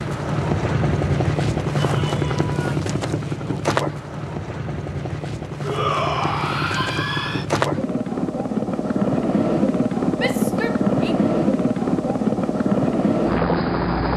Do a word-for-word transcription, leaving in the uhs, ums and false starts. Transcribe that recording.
(no speech)